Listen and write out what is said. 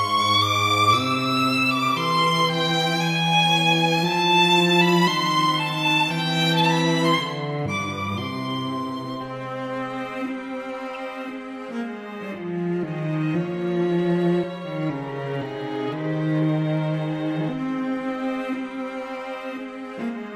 (no speech)